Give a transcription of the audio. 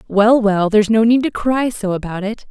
Well, there's no need to cry so about it.